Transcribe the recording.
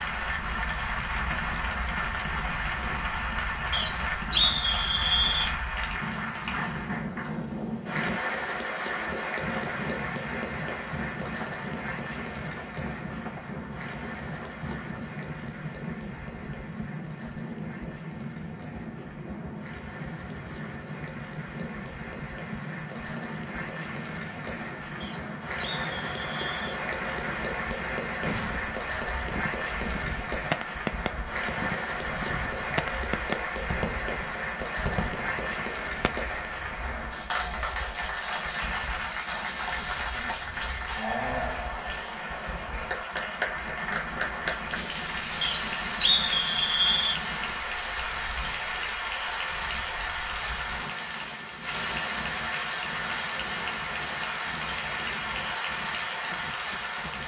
(no speech)